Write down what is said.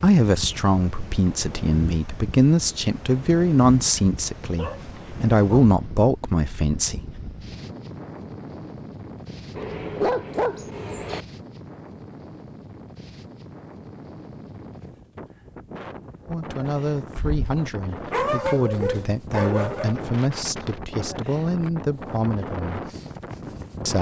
I have a strong propensity in me to begin this chapter very nonsensically, and I will not balk my fancy. To another 300, according to that they were infamous, detestable, and abominable. So